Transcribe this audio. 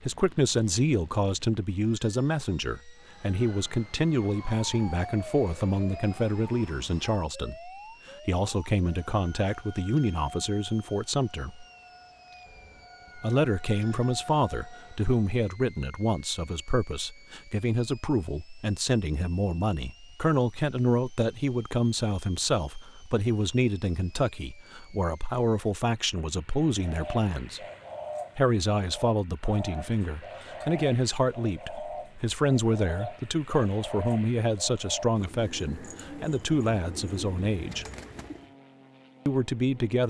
His quickness and zeal caused him to be used as a messenger, and he was continually passing back and forth among the Confederate leaders in Charleston. He also came into contact with the Union officers in Fort Sumter. A letter came from his father, to whom he had written at once of his purpose, giving his approval and sending him more money. Colonel Kenton wrote that he would come south himself, but he was needed in Kentucky, where a powerful faction was opposing their plans. Harry's eyes followed the pointing finger, and again his heart leaped. His friends were there, the two colonels for whom he had such a strong affection, and the two lads of his own age. They were to be together